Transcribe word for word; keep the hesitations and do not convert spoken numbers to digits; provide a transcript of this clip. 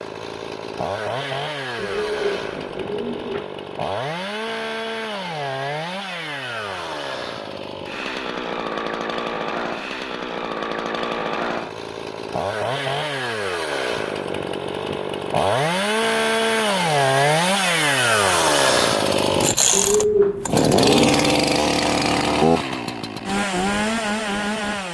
(no speech)